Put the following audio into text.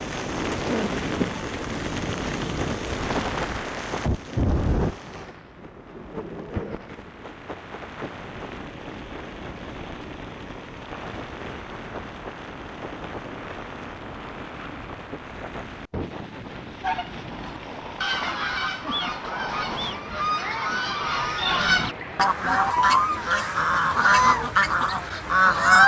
(no speech)